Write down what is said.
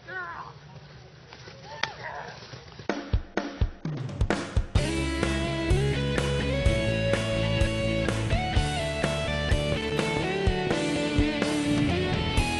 (no speech)